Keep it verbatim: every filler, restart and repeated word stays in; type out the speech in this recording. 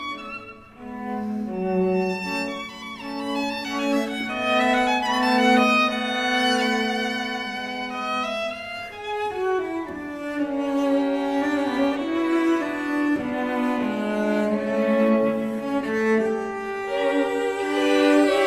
(no speech)